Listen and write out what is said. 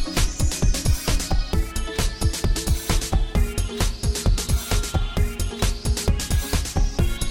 (no speech)